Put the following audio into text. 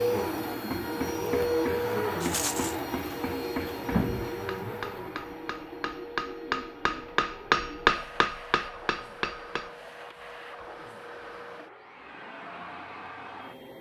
(no speech)